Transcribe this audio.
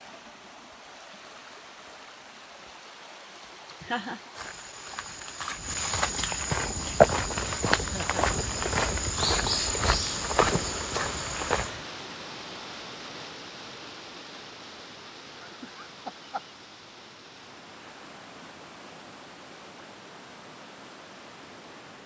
(no speech)